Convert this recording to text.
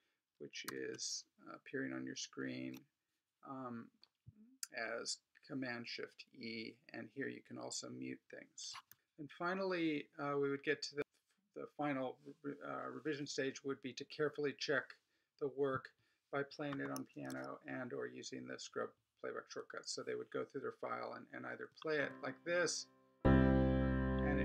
which is appearing on your screen as Command-Shift-E, and here you can also mute things. And finally, we would get to the final revision stage would be to carefully check the work by playing it on piano and or using the scrub playback shortcuts. So they would go through their file and either play it like this,